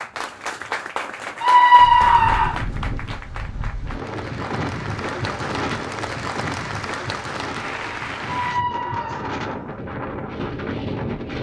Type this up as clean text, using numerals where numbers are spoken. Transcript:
(no speech)